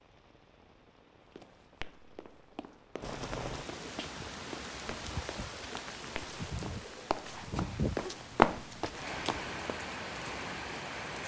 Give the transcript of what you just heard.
(no speech)